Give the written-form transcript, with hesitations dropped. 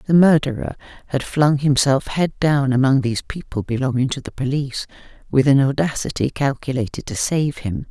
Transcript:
The murderer had flung himself head down among these people belonging to the police, with an audacity calculated to save him.